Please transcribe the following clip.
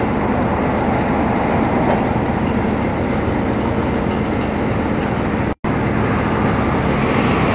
(no speech)